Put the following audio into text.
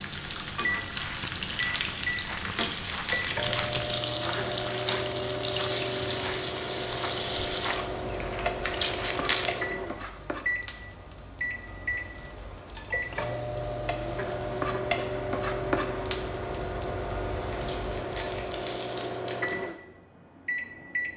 (no speech)